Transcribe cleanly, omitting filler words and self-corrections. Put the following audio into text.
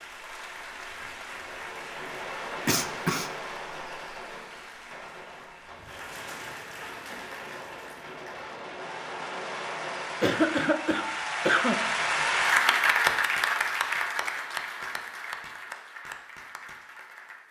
(no speech)